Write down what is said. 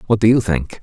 What do you think?